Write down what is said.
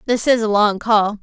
This is a long call.